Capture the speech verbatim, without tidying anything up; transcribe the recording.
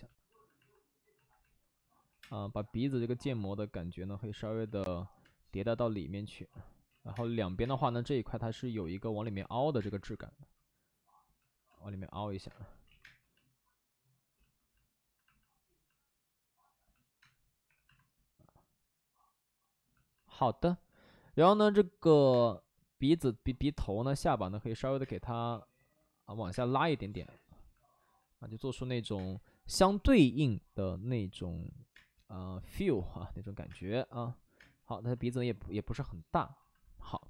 啊，把鼻子这个建模的感觉呢，会稍微的迭代到里面去。然后两边的话呢，这一块它是有一个往里面凹的这个质感，往里面凹一下。好的，然后呢，这个鼻子、鼻鼻头呢、下巴呢，可以稍微的给它啊往下拉一点点，啊，就做出那种相对应的那种呃 feel 啊那种感觉啊。好，它的鼻子也不也不是很大。好，